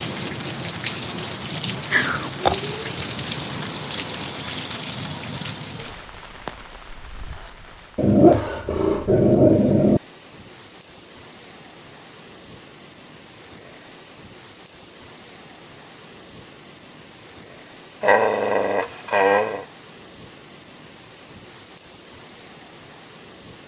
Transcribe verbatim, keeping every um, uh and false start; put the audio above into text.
(no speech)